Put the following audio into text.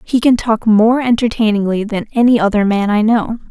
He can talk more entertainingly than any other man I know.